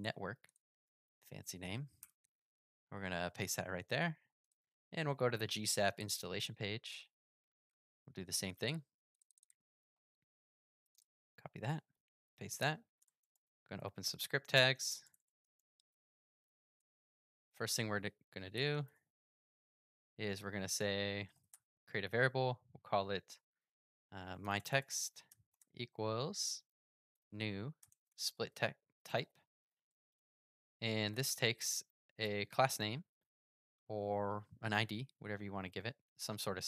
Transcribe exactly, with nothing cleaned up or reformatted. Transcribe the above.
network, fancy name. We're going to paste that right there. And we'll go to the G SAP installation page. We'll do the same thing. Copy that, paste that. We're going to open some script tags. First thing we're going to do is we're going to say, create a variable. We'll call it uh, my text equals new split text type. And this takes a class name or an I D, whatever you want to give it, some sort of